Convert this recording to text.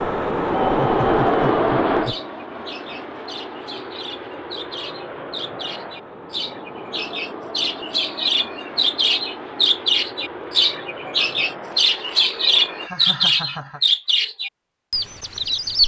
(no speech)